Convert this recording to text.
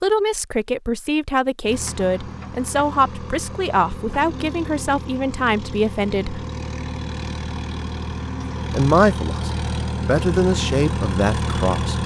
Little Miss Cricket perceived how the case stood, and so hopped briskly off without giving herself even time to be offended. And my philosophy, better than the shape of that cross,